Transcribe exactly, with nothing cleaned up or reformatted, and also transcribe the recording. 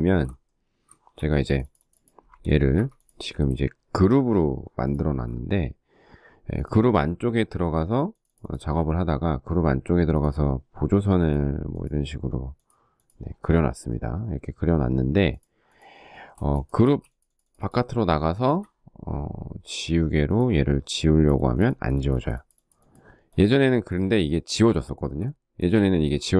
그러면 제가 이제 얘를 지금 이제 그룹으로 만들어 놨는데, 그룹 안쪽에 들어가서 작업을 하다가 그룹 안쪽에 들어가서 보조선을 뭐 이런 식으로 네, 그려놨습니다. 이렇게 그려놨는데, 어, 그룹 바깥으로 나가서 어, 지우개로 얘를 지우려고 하면 안 지워져요. 예전에는 그런데 이게 지워졌었거든요. 예전에는 이게 지워